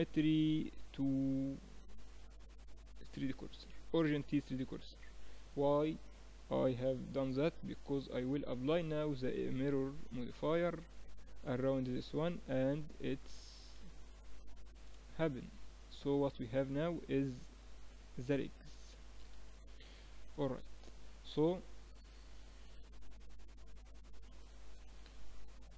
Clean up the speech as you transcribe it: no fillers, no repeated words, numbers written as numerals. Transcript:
geometry to 3D cursor, origin T 3D cursor. Why I have done that? Because I will apply now the mirror modifier around this one, and it's happened. So what we have now is the rigs. Alright, so